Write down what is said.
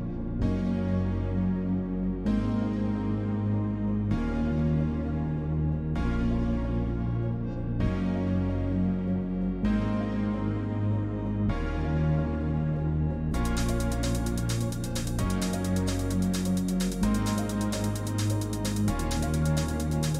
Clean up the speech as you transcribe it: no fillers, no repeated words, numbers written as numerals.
(no speech)